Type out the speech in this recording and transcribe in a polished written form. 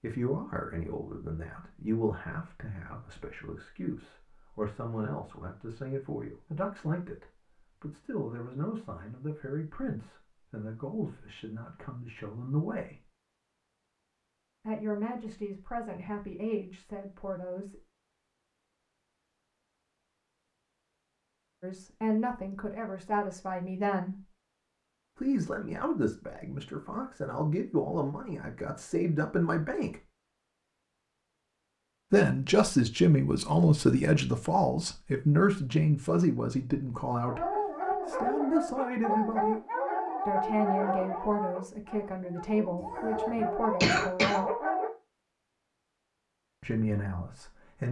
If you are any older than that, you will have to have a special excuse, or someone else will have to sing it for you. The ducks liked it, but still there was no sign of the fairy prince, and the goldfish had not come to show them the way. "At your Majesty's present happy age," said Porthos, "and nothing could ever satisfy me then." "Please let me out of this bag, Mr. Fox, and I'll give you all the money I've got saved up in my bank." Then, just as Jimmy was almost to the edge of the falls, if Nurse Jane Fuzzy Wuzzy didn't call out, "Stand aside, everybody!" D'Artagnan gave Porthos a kick under the table, which made Porthos go out. Jimmy and Alice